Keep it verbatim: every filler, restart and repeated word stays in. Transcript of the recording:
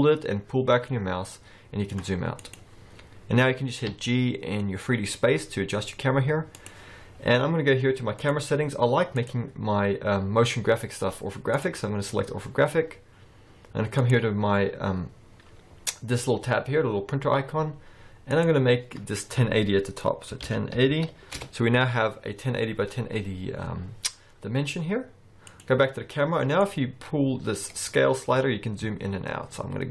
hold it and pull back on your mouse and you can zoom out. And now you can just hit G in your three D space to adjust your camera here. And I'm going to go here to my camera settings. I like making my um, motion graphic stuff orthographic, so I'm going to select orthographic. I'm going to come here to my um, this little tab here, the little printer icon, and I'm going to make this ten eighty at the top. So ten eighty. So we now have a ten eighty by ten eighty um, dimension here. Go back to the camera, and now if you pull this scale slider, you can zoom in and out. So I'm going to